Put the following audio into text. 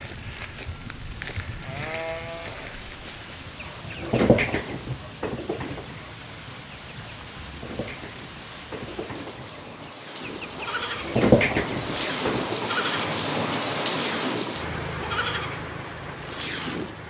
(no speech)